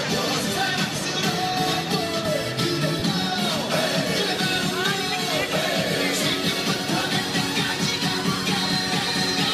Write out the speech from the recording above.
(no speech)